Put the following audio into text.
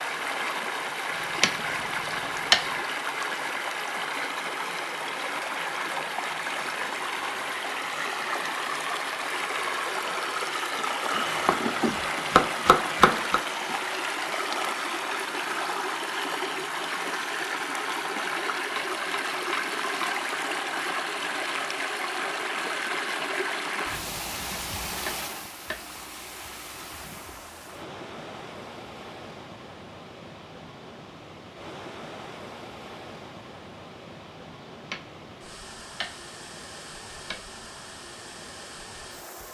(no speech)